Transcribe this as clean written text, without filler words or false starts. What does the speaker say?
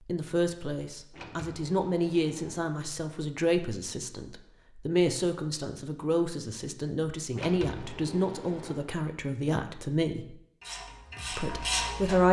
In the first place, as it is not many years since I myself was a draper's assistant, the mere circumstance of a grocer's assistant noticing any act does not alter the character of the act to me. But with her